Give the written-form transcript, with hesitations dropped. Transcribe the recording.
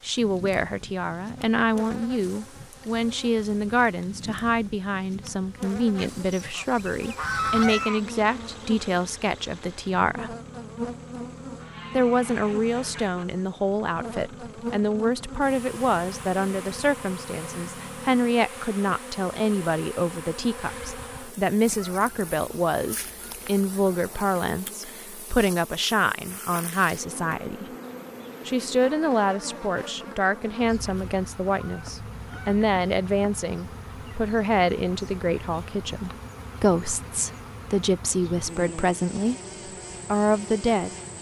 She will wear her tiara, and I want you, when she is in the gardens, to hide behind some convenient bit of shrubbery and make an exact detail sketch of the tiara. There wasn't a real stone in the whole outfit, and the worst part of it was that under the circumstances, Henriette could not tell anybody over the teacups that Mrs. Rockerbilt was, in vulgar parlance, putting up a shine on high society. She stood in the latticed porch, dark and handsome against the whiteness, and then, advancing, put her head into the great hall kitchen. "Ghosts," the gypsy whispered presently, "are of the dead,